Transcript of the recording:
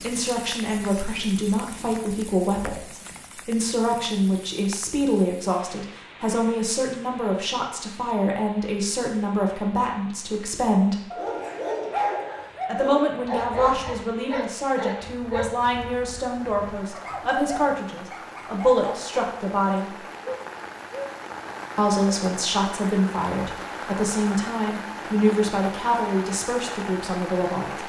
Insurrection and repression do not fight with equal weapons. Insurrection, which is speedily exhausted, has only a certain number of shots to fire and a certain number of combatants to expend. At the moment when Gavroche was relieving the sergeant, who was lying near a stone doorpost, of his cartridges, a bullet struck the body. Houses whence shots had been fired. At the same time, maneuvers by the cavalry dispersed the groups on the boulevard.